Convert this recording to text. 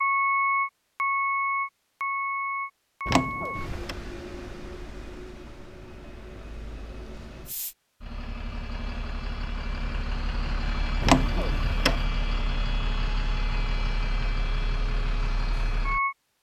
(no speech)